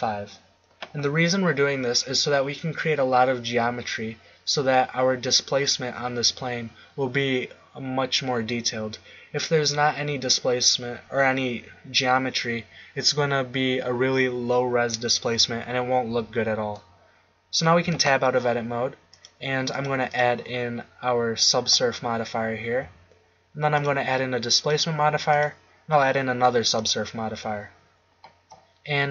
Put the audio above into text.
5. And the reason we're doing this is so that we can create a lot of geometry so that our displacement on this plane will be much more detailed. If there's not any displacement or any geometry, it's going to be a really low-res displacement and it won't look good at all. So now we can tab out of edit mode, and I'm going to add in our subsurf modifier here. And then I'm going to add in a displacement modifier, and I'll add in another subsurf modifier. And